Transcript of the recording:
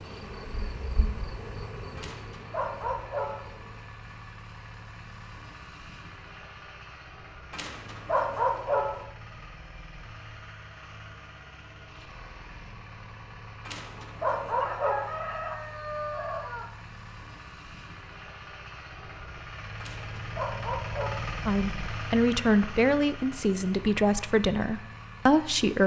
and returned barely in season to be dressed for dinner. She